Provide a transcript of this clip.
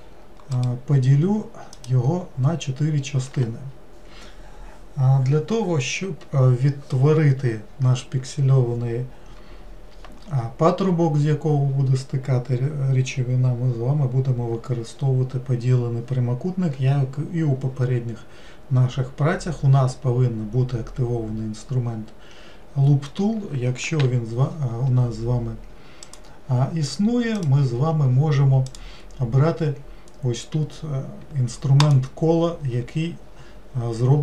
поділю його на 4 частини. Для того, щоб відтворити наш піксельований патрубок, з якого буде стикати речовина, ми з вами будемо використовувати поділений прямокутник, як і у попередніх наших працях. У нас повинен бути активований інструмент Loop Tool. Якщо він у нас з вами існує, ми з вами можемо обрати ось тут інструмент кола, який зроблений